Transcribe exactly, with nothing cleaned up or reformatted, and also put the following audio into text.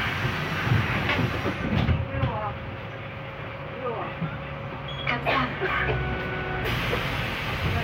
(no speech)